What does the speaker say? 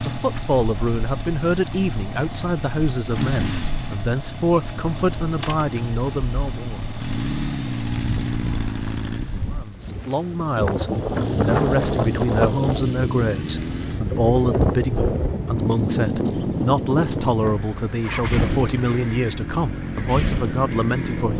The footfall of ruin hath been heard at evening outside the houses of men, and thenceforth comfort and abiding know them no more. Lands, long miles, never resting between their homes and their graves, and all at the bidding of... And Lung said, Not less tolerable to thee shall be the 40 million years to come, the voice of a god lamenting for his